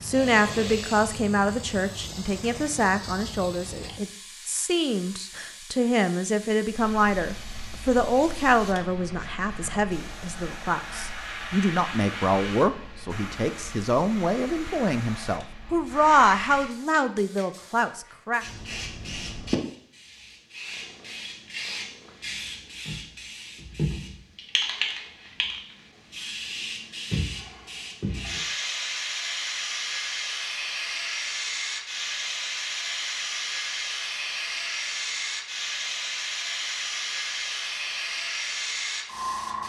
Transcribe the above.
Soon after, Big Klaus came out of the church, and taking up the sack on his shoulders, it seemed to him as if it had become lighter, for the old cattle driver was not half as heavy as Little Klaus. You do not make Raoul work, so he takes his own way of employing himself. Hurrah! How loudly Little Klaus cracked.